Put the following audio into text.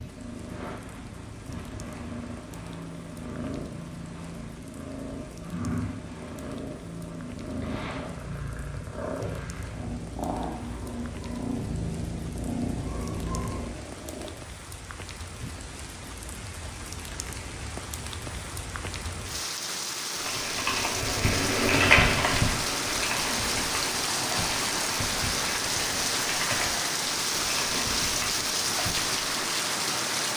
(no speech)